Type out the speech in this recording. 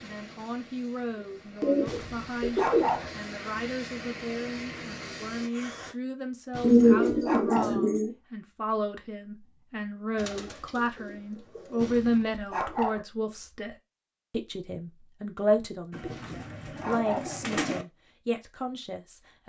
Then on he rode, nor looked behind him, and the riders of the Barons and the Wormies threw themselves out of the throng and followed him, and rode clattering over the meadow towards Wulfstead. Pictured him and gloated on the picture, lying smitten, yet conscious